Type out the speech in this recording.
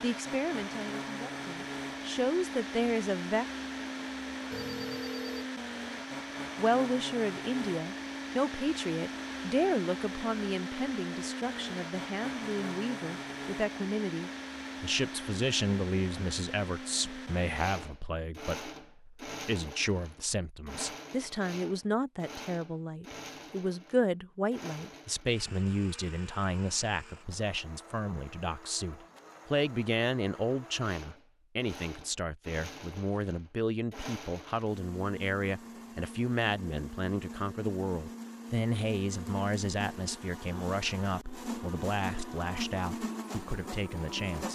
The experiment I am conducting shows that there is a well-wisher of India, no patriot, dare look upon the impending destruction of the hand-loom weaver with equanimity. The ship's physician believes Mrs. Everts may have the plague, but isn't sure of the symptoms. This time it was not that terrible light. It was good, white light. The spaceman used it in tying the sack of possessions firmly to Doc's suit. Plague began in old China. Anything could start there, with more than 1 billion people huddled in one area and a few madmen planning to conquer the world. Thin haze of Mars's atmosphere came rushing up, while the blast lashed out. Who could have taken the chance?